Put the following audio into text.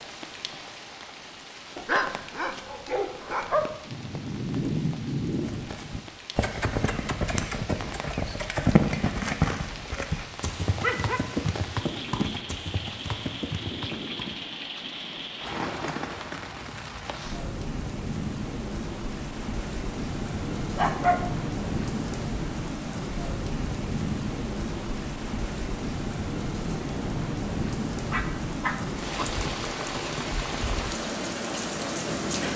(no speech)